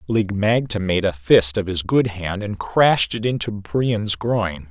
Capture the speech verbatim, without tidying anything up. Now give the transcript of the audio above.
Lig Magte made a fist of his good hand and crashed it into Brienne's groin.